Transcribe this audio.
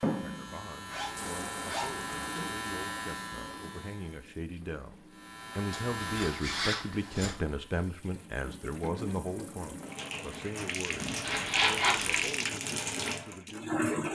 Under bars was a old chestnut overhanging a shady dell, and was held to be as respectably kept an establishment as there was in the whole farm. A single word.